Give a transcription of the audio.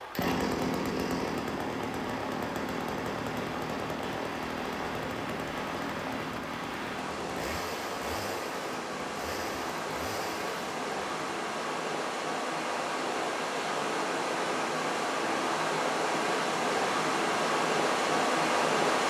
(no speech)